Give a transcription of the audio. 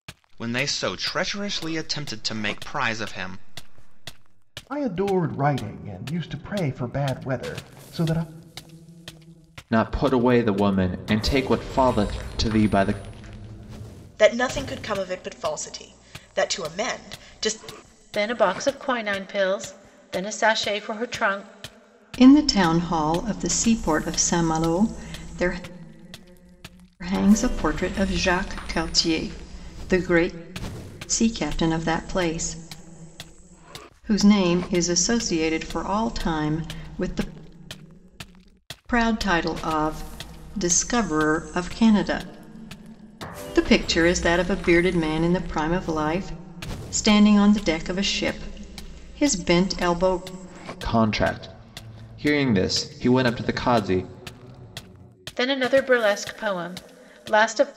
when they so treacherously attempted to make prize of him. I adored writing and used to pray for bad weather, so that I... Now put away the woman, and take what falleth to thee by the... That nothing could come of it but falsity, that to amend, just... Then a box of quinine pills, then a sachet for her trunk. In the town hall of the seaport of Saint-Malo, there hangs a portrait of Jacques Cartier, the great sea captain of that place, whose name is associated for all time with the proud title of Discoverer of Canada. The picture is that of a bearded man in the prime of life, standing on the deck of a ship, his bent elbow... Contract. Hearing this, he went up to the Kazi. Then another burlesque poem, last of